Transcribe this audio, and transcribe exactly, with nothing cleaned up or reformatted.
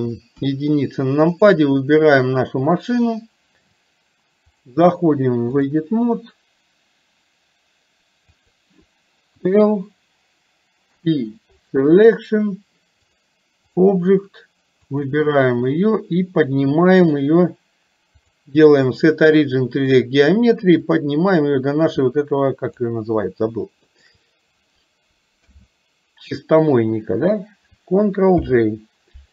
единицы на нампаде, выбираем нашу машину, заходим в Edit Mode, L и Selection, Object, выбираем ее и поднимаем ее, делаем Set Origin три дэ геометрии, поднимаем ее до нашей вот этого, как ее называют, забыл, чистомойника, да? контрол джей.